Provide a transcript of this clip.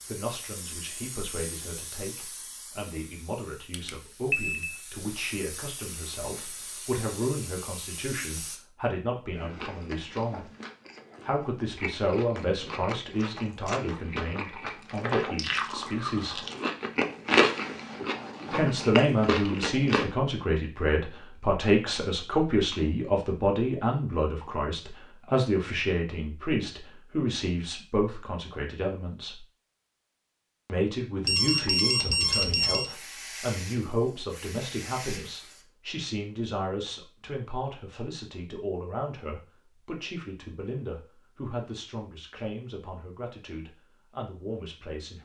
the nostrums which he persuaded her to take, and the immoderate use of opium to which she accustomed herself, would have ruined her constitution had it not been uncommonly strong. How could this be so unless Christ is entirely contained under each species? Hence the layman who receives the consecrated bread partakes as copiously of the body and blood of Christ as the officiating priest who receives both consecrated elements. Mated with the new feelings of returning health and the new hopes of domestic happiness, she seemed desirous to impart her felicity to all around her, but chiefly to Belinda, who had the strongest claims upon her gratitude and the warmest place in